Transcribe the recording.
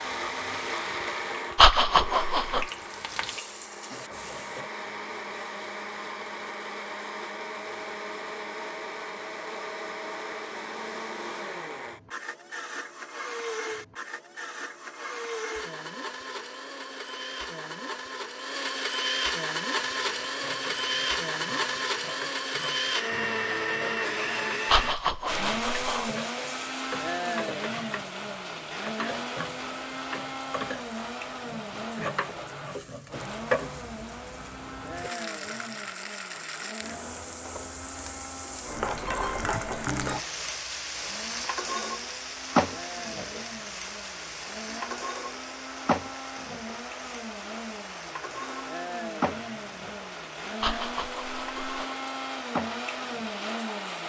(no speech)